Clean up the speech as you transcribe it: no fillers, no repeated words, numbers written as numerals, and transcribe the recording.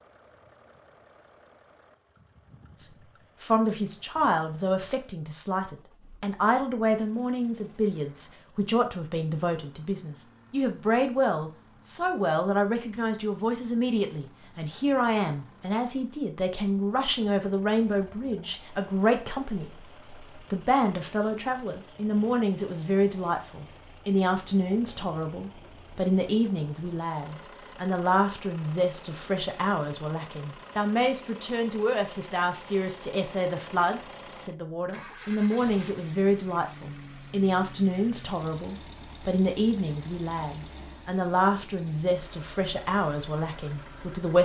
Fond of his child, though affecting to slight it, and idled away the mornings at billiards, which ought to have been devoted to business. You have brayed well, so well that I recognised your voices immediately, and here I am." And as he did there came rushing over the Rainbow Bridge a great company, the band of fellow travellers. In the mornings it was very delightful, in the afternoons tolerable, but in the evenings we lagged, and the laughter and zest of fresher hours were lacking. "Thou mayst return to earth if thou fearest to essay the flood," said the warder. In the mornings it was very delightful, in the afternoons tolerable, but in the evenings we lagged, and the laughter and zest of fresher hours were lacking. Look to the west.